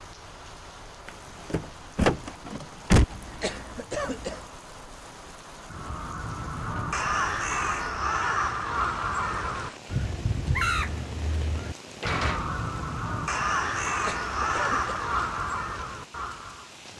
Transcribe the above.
(no speech)